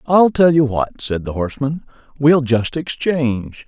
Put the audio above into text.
"I'll tell you what," said the horseman, "we'll just exchange.